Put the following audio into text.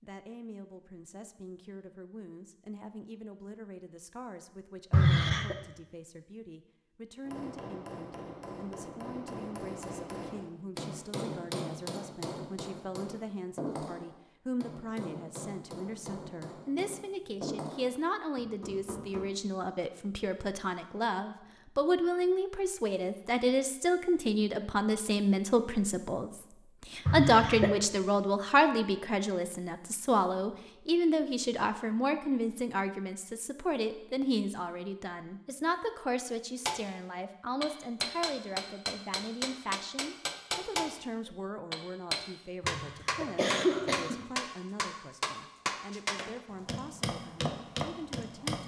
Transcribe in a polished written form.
That amiable princess being cured of her wounds, and having even obliterated the scars with which Odin had hoped to deface her beauty, returned into England, and was flown to the embraces of the king, whom she still regarded as her husband, when she fell into the hands of the party whom the primate had sent to intercept her. In this vindication, he has not only deduced the original of it from pure platonic love, but would willingly persuade us that it is still continued upon the same mental principles. A doctrine which the world will hardly be credulous enough to swallow, even though he should offer more convincing arguments to support it than he has already done. Is not the course which you steer in life almost entirely directed by vanity and fashion? Whether those terms were or were not too favorable to Clarence is quite another question, and it was therefore impossible for him even to attempt